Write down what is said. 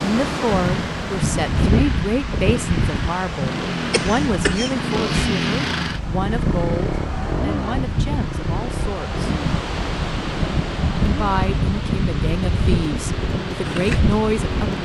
In the floor were set 3 great basins of marble. One was nearly full of silver, one of gold, and one of gems of all sorts. By in came a gang of thieves, with a great noise of